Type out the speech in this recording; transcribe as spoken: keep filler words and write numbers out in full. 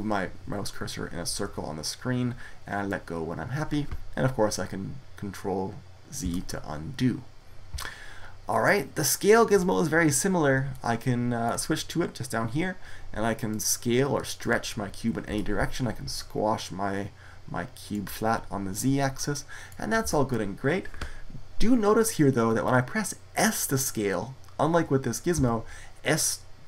my mouse cursor in a circle on the screen, and I let go when I'm happy, and of course I can control Z to undo. Alright, the scale gizmo is very similar. I can uh, switch to it just down here, and I can scale or stretch my cube in any direction. I can squash my, my cube flat on the Z axis, and that's all good and great. Do notice here though that when I press S to scale, unlike with this gizmo, S